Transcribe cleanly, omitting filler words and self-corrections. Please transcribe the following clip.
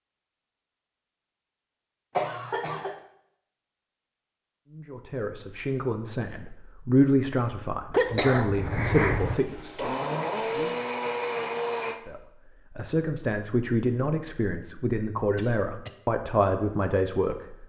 Or terrace of shingle and sand, rudely stratified and generally of considerable thickness. A circumstance which we did not experience within the Cordillera, quite tired with my day's work.